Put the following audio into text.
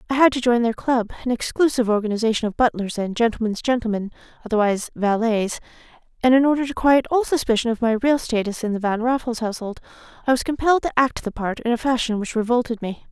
I had to join their club, an exclusive organization of butlers and gentlemen's gentlemen, otherwise valets, and in order to quiet all suspicion of my real status in the Van Raffles household, I was compelled to act the part in a fashion which revolted me.